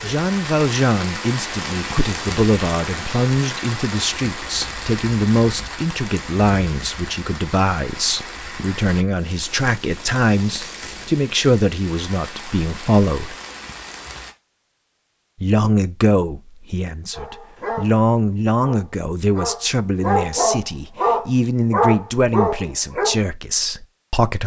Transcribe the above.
Jean Valjean instantly quitted the boulevard and plunged into the streets, taking the most intricate lines which he could devise, returning on his track at times to make sure that he was not being followed. "Long ago," he answered, "long, long ago there was trouble in their city, even in the great dwelling place of Cherkis." Pocket